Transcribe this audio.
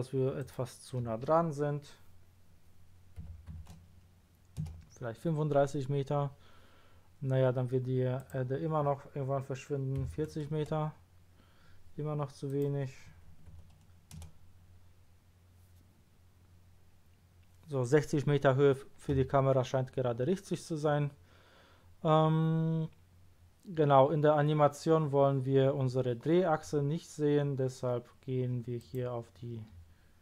dass wir etwas zu nah dran sind. Vielleicht 35 Meter. Naja, dann wird die Erde immer noch irgendwann verschwinden. 40 Meter. Immer noch zu wenig. So, 60 Meter Höhe für die Kamera scheint gerade richtig zu sein. Genau, in der Animation wollen wir unsere Drehachse nicht sehen. Deshalb gehen wir hier auf die